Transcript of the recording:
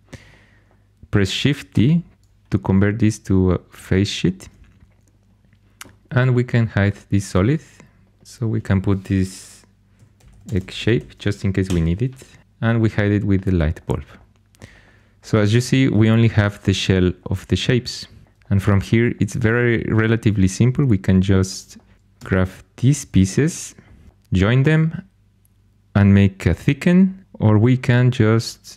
Press Shift D to convert this to a face sheet. And we can hide this solid. So we can put this egg shape just in case we need it. And we hide it with the light bulb. So as you see, we only have the shell of the shapes. And from here, it's relatively simple. We can just grab these pieces, join them, and make a thicken, or we can just